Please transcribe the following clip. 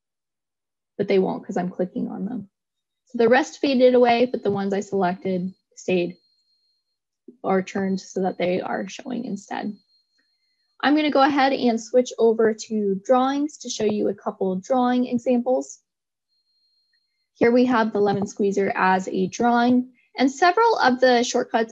but they won't because I'm clicking on them. So the rest faded away, but the ones I selected stayed or turned so that they are showing instead. I'm going to go ahead and switch over to drawings to show you a couple drawing examples. Here we have the lemon squeezer as a drawing, and several of the shortcuts